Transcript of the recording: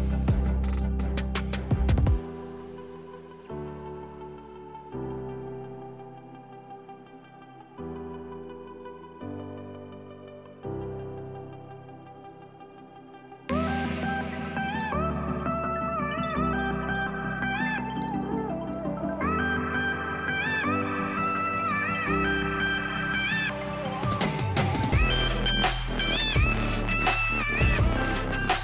(no speech)